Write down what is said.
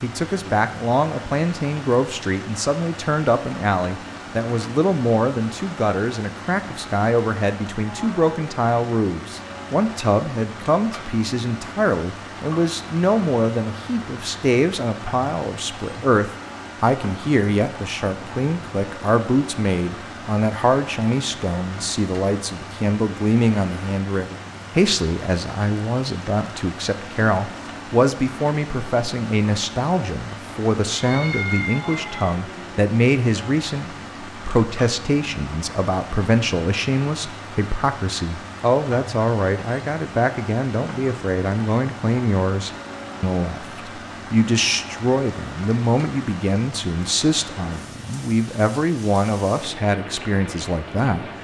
He took us back along a plantain grove street and suddenly turned up an alley that was little more than 2 gutters and a crack of sky overhead between 2 broken tile roofs. One tub had come to pieces entirely and was no more than a heap of staves on a pile of split earth. I can hear yet the sharp clean click our boots made on that hard shiny stone and see the lights of the candle gleaming on the handrail. Hastily as I was about to accept Carol, was before me professing a nostalgia for the sound of the English tongue that made his recent protestations about provincial a shameless hypocrisy. "Oh, that's all right. I got it back again. Don't be afraid. I'm going to claim yours." No left. "You destroy them the moment you begin to insist on them. We've every one of us had experiences like that.